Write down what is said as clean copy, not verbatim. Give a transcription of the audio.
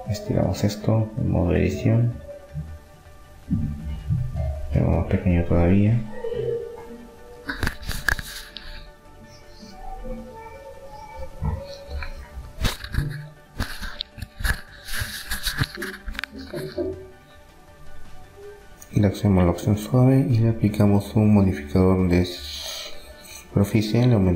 Estiramos esto en modo edición. Algo más pequeño todavía. Y le hacemos la opción suave y le aplicamos un modificador de superficie.